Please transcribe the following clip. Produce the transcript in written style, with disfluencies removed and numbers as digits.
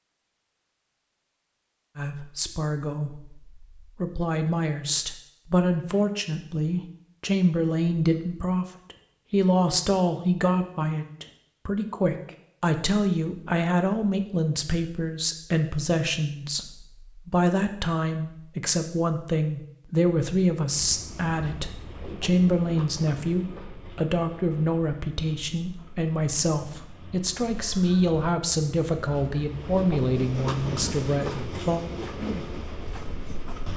Spargo," replied Myers. "But unfortunately Chamberlain didn't profit. He lost all he got by it, pretty quick. I tell you I had all Maitland's papers and possessions. By that time, except one thing, there were 3 of us at it: Chamberlain's nephew, a doctor of no reputation, and myself." "It strikes me you'll have some difficulty in formulating one, Mr. Bretton."